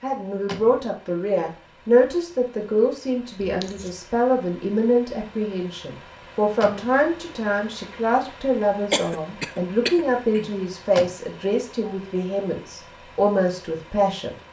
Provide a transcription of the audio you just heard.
Paddon, who brought up the rear, noticed that the girl seemed to be under the spell of an imminent apprehension, for from time to time she clasped her lover's arm, and looking up into his face, addressed him with vehemence, almost with passion.